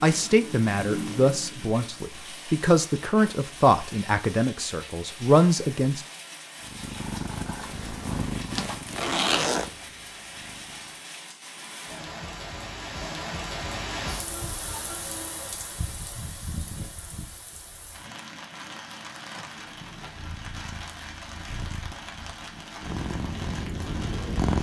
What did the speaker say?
I state the matter thus bluntly, because the current of thought in academic circles runs against